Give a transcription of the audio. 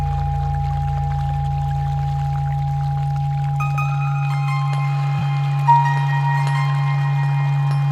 (no speech)